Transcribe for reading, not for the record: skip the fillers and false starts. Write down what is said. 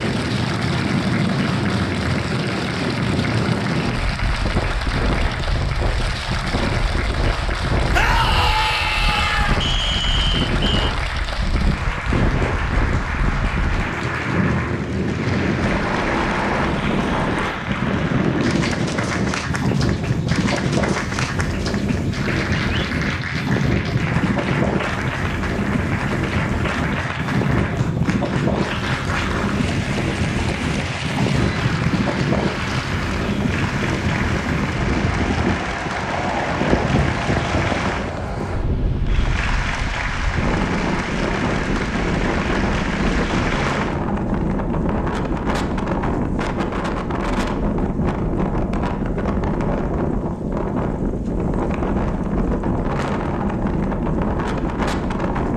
(no speech)